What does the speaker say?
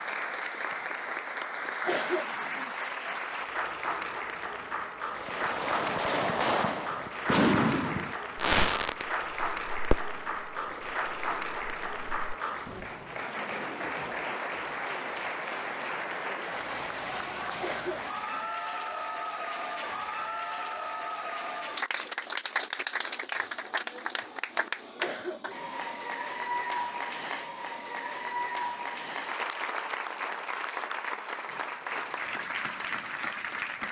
(no speech)